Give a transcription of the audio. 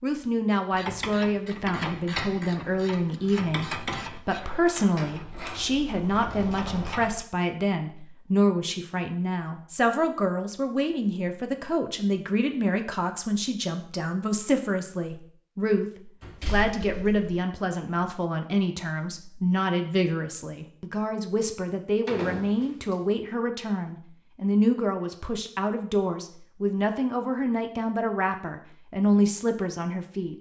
Ruth knew now why the story of the fountain had been told them earlier in the evening, but personally she had not been much impressed by it then, nor was she frightened now. Several girls were waiting here for the coach and they greeted Mary Cox when she jumped down vociferously. Ruth, glad to get rid of the unpleasant mouthful on any terms, nodded vigorously. The guards whispered that they would remain to await her return, and the new girl was pushed out of doors with nothing over her nightgown but a wrapper and only slippers on her feet.